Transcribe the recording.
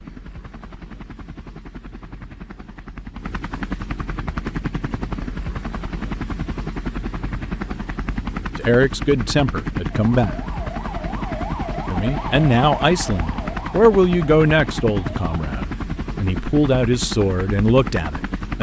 Eric's good temper had come back for me. And now Iceland. Where will you go next, old comrade? And he pulled out his sword and looked at it.